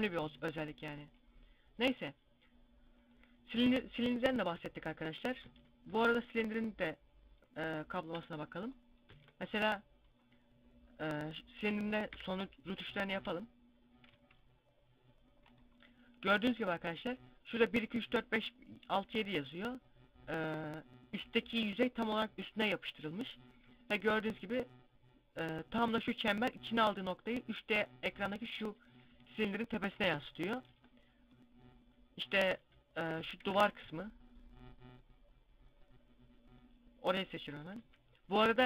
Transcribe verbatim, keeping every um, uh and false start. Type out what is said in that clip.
bir özellik yani. Neyse. Silindir, silindirden de bahsettik arkadaşlar. Bu arada silindirin de e, kaplamasına bakalım. Mesela e, silindirinde sonuç rütuşlarını yapalım. Gördüğünüz gibi arkadaşlar şurada bir iki üç dört beş altı yedi yazıyor. Ee, üstteki yüzey tam olarak üstüne yapıştırılmış. Ve gördüğünüz gibi e, tam da şu çember içine aldığı noktayı üstte ekrandaki şu silindirin tepesine yansıtıyor. İşte e, şu duvar kısmı. Orayı seçiyorum hemen. Bu arada